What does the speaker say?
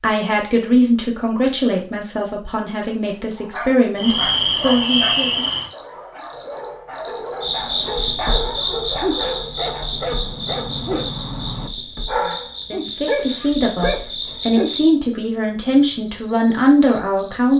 I had good reason to congratulate myself upon having made this experiment, for he could... within 50 feet of us, and it seemed to be her intention to run under our counter.